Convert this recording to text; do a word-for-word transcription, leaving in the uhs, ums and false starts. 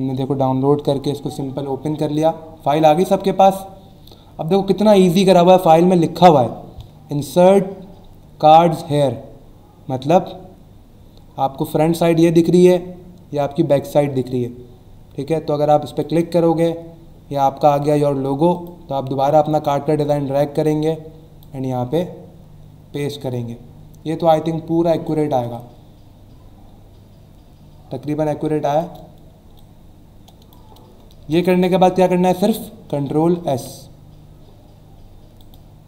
हमने देखो डाउनलोड करके इसको सिंपल ओपन कर लिया, फाइल आ गई सबके पास। अब देखो कितना इजी करा हुआ है, फाइल में लिखा हुआ है इंसर्ट कार्ड्स हेयर, मतलब आपको फ्रंट साइड ये दिख रही है या आपकी बैक साइड दिख रही है, ठीक है। तो अगर आप इस पर क्लिक करोगे या आपका आ गया योर लोगो, तो आप दोबारा अपना कार्ड का डिज़ाइन ड्रैग करेंगे एंड यहाँ पे पेस्ट करेंगे। ये तो आई थिंक पूरा एक्यूरेट आएगा, तकरीबन एक्यूरेट आया। ये करने के बाद क्या करना है, सिर्फ कंट्रोल एस,